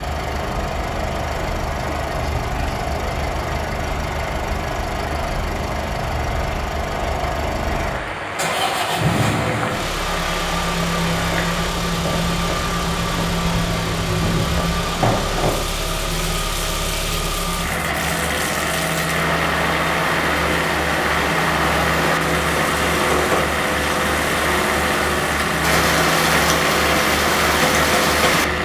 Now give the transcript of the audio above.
(no speech)